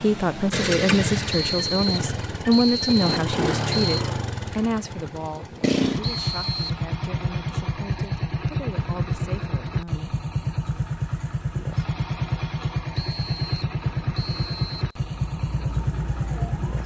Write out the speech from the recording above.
He thought principally of Mrs. Churchill's illness, and wanted to know how she was treated; and as for the ball, it was shocking to have dear Emma disappointed, for they would all be safer at home.